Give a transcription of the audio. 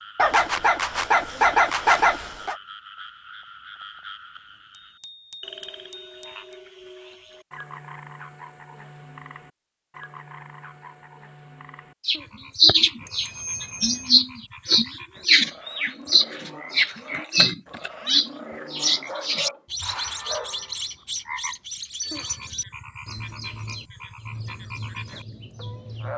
(no speech)